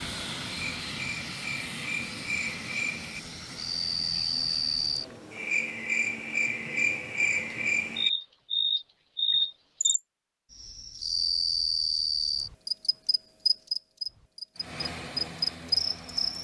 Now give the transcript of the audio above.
(no speech)